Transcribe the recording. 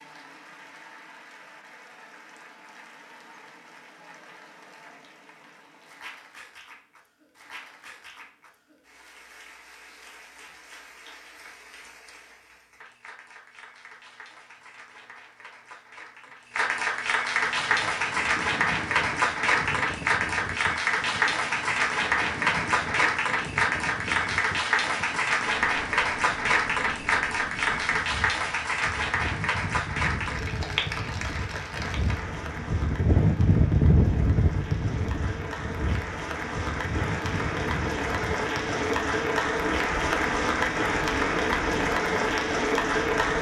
(no speech)